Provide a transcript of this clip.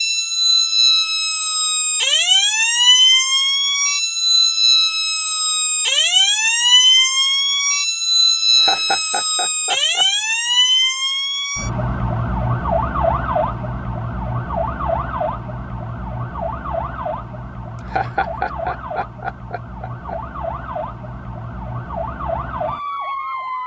(no speech)